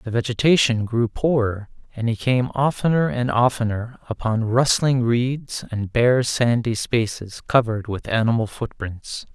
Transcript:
The vegetation grew poorer, and he came oftener and oftener upon rustling reeds and bare sandy spaces covered with animal footprints.